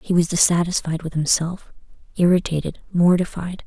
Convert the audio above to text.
He was dissatisfied with himself, irritated, mortified.